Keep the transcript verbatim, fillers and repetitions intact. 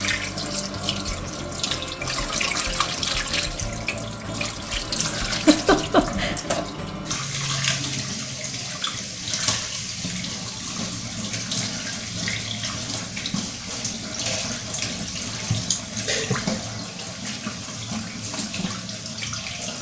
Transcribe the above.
(no speech)